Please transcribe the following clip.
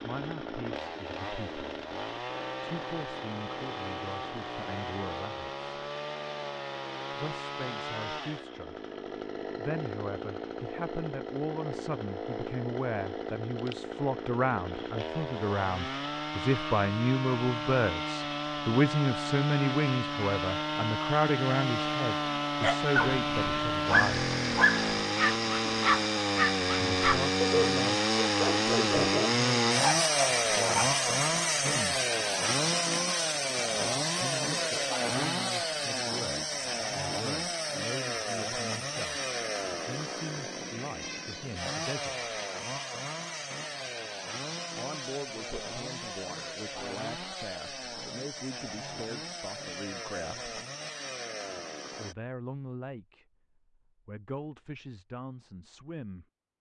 Mal nach Pace ihre Tüte. Two-4 swinging quarterly grass walks for Angora Rapids. Thus spakes Zarathustra. Then, however, it happened that all on a sudden he became aware that he was flocked around and fluttered around, as if by innumerable birds. The whizzing of so many wings, however, and the crowding around his head was so great that he shut his eyes. On board were put cans of water, which were lashed fast, but no food could be spared to stock the rude craft. Or there along the lake, where goldfishes dance and swim,